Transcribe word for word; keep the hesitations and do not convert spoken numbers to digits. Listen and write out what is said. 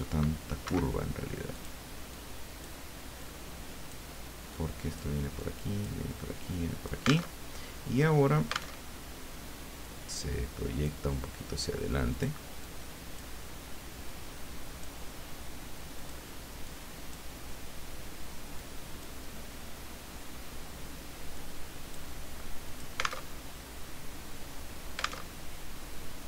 tanta curva en realidad. Porque esto viene por aquí, viene por aquí, viene por aquí. Y ahora se proyecta un poquito hacia adelante.